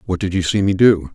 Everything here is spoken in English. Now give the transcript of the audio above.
What did you see me do?